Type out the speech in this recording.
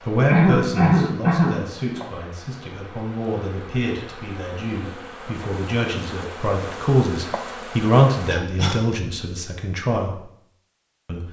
For where persons lost their suits by insisting upon more than appeared to be their due before the judges of private causes, he granted them the indulgence of a second trial.